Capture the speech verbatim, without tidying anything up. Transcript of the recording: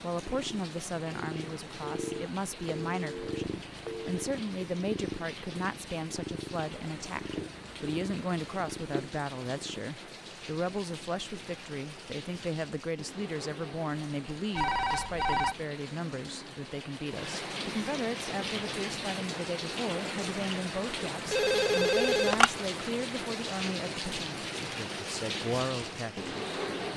While a portion of the Southern Army was across, it must be a minor portion, and certainly the major part could not span such a flood and attack. But he isn't going to cross without a battle, that's sure. The rebels are flushed with victory, they think they have the greatest leaders ever born, and they believe, despite the disparity of numbers, that they can beat us. The Confederates, after the fierce fighting of the day before, had abandoned both gaps, and the way at last lay cleared before the Army of the Potomac. The saguaro tactic.